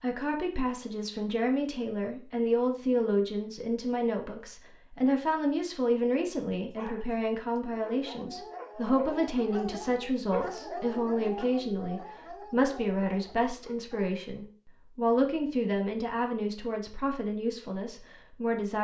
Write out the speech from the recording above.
I copied passages from Jeremy Taylor and the old theologians into my notebooks, and have found them useful even recently in preparing compilations. The hope of attaining to such results, if only occasionally, must be a writer's best inspiration. While looking through them into avenues towards profit and usefulness, more desirable